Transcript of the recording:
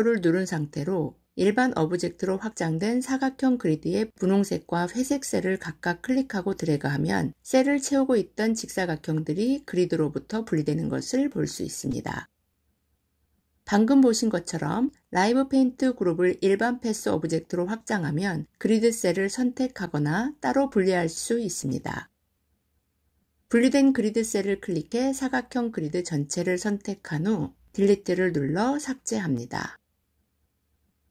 를 누른 상태로 일반 오브젝트로 확장된 사각형 그리드에 분홍색과 회색 셀을 각각 클릭하고 드래그하면 셀을 채우고 있던 직사각형들이 그리드로부터 분리되는 것을 볼 수 있습니다. 방금 보신 것처럼 라이브 페인트 그룹을 일반 패스 오브젝트로 확장하면 그리드 셀을 선택하거나 따로 분리할 수 있습니다. 분리된 그리드 셀을 클릭해 사각형 그리드 전체를 선택한 후 딜리트를 눌러 삭제합니다.